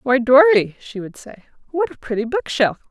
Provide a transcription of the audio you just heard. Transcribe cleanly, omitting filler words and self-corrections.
"Why, Dory," she would say, "what a pretty bookshelf!